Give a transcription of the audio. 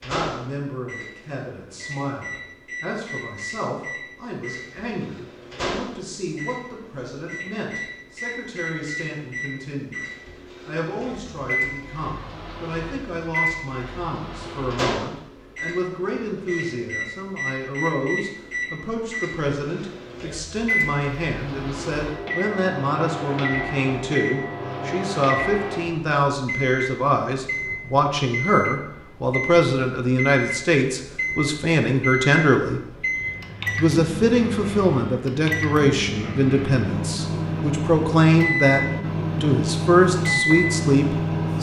That member of the cabinet smiled. As for myself, I was angry. I looked to see what the president meant. Secretary Stanton continued. I have always tried to be calm, but I think I lost my calmness for a moment, and with great enthusiasm I arose, approached the president, extended my hand, and said, when that modest woman came to, she saw 15,000 pairs of eyes watching her, while the President of the United States was fanning her tenderly. It was a fitting fulfillment of the Declaration of Independence, which proclaimed that to his first sweet sleep